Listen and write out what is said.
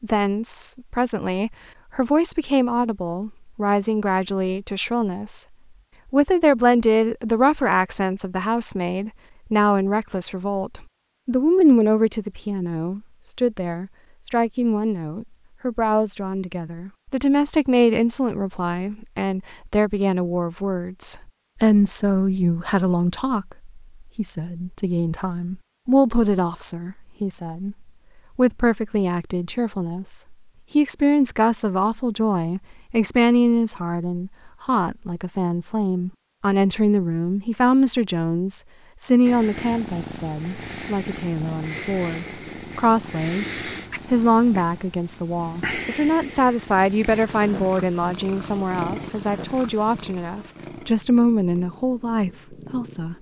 Thence, presently, her voice became audible, rising gradually to shrillness. With it there blended the rougher accents of the housemaid, now in reckless revolt. The woman went over to the piano, stood there, striking one note, her brows drawn together. The domestic made insolent reply, and there began a war of words. "And so you had a long talk," he said, to gain time. "We'll put it off, sir," he said, with perfectly acted cheerfulness. He experienced gusts of awful joy, expanding in his heart and hot like a fanned flame. On entering the room, he found Mr. Jones sitting on the camp bedstead, like a tailor on his board, cross-legged, his long back against the wall. "If you're not satisfied, you'd better find board and lodging somewhere else, as I've told you often enough." "Just a moment in a whole life, Elsa,"